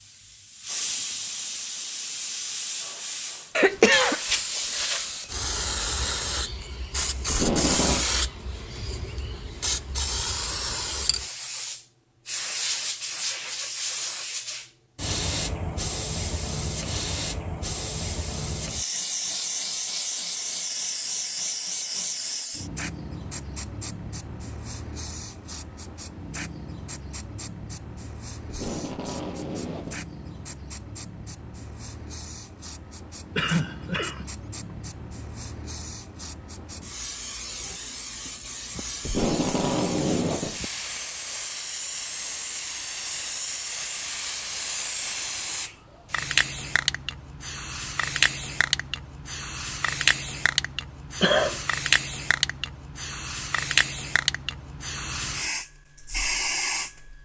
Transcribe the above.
(no speech)